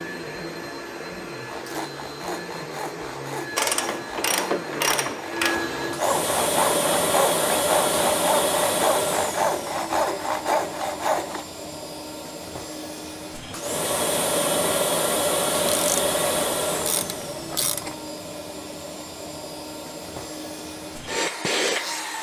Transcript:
(no speech)